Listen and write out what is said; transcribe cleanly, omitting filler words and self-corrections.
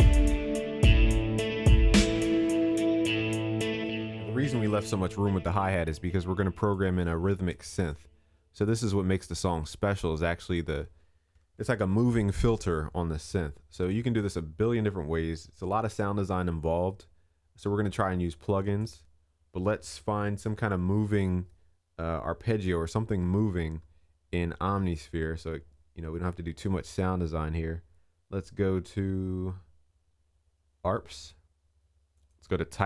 The reason we left so much room with the hi-hat is because we're going to program in a rhythmic synth. So this is what makes the song special, is actually it's like a moving filter on the synth. So you can do this a billion different ways. It's a lot of sound design involved. So we're going to try and use plugins, but let's find some kind of moving arpeggio or something moving in Omnisphere. So, you know, we don't have to do too much sound design here. Let's go to ARPs. Let's go to type.